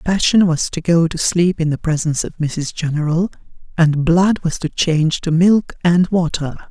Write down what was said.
Passion was to go to sleep in the presence of Mrs. General, and blood was to change to milk and water.